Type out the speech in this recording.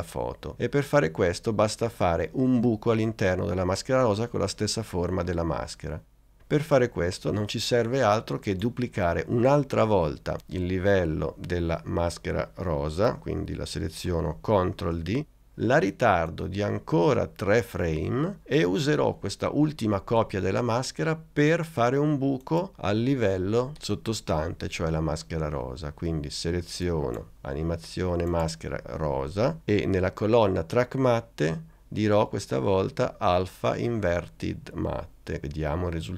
foto, e per fare questo basta fare un buco all'interno della maschera rosa con la stessa forma della maschera. Per fare questo non ci serve altro che duplicare un'altra volta il livello della maschera rosa, quindi la seleziono CTRL D, la ritardo di ancora 3 frame e userò questa ultima copia della maschera per fare un buco al livello sottostante, cioè la maschera rosa. Quindi seleziono animazione maschera rosa e nella colonna track matte dirò questa volta alpha inverted matte. Vediamo il risultato.